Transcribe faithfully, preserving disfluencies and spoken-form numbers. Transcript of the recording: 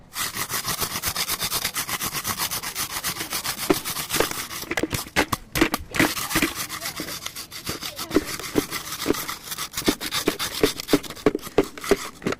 (no speech)